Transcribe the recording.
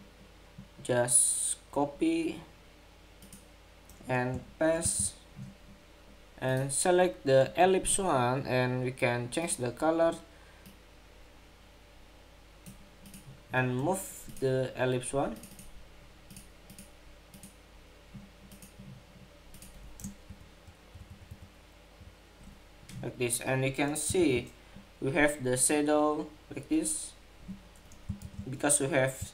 just copy and paste and select the ellipse one, and we can change the color and move the ellipse one. Like this, and you can see we have the shadow like this because we have